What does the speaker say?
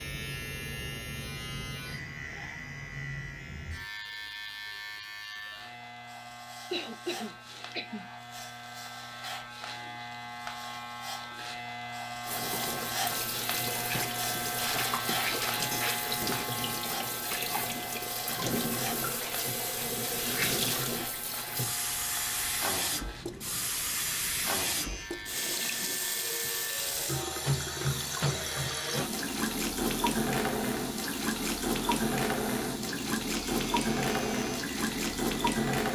(no speech)